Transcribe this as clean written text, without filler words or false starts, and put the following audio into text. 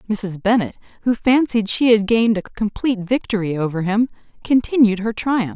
Mrs. Bennet, who fancied she had gained a complete victory over him, continued her triumph.